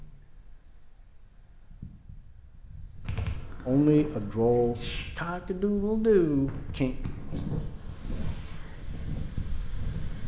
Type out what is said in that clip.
Only a droll cock-a-doodle-doo can't.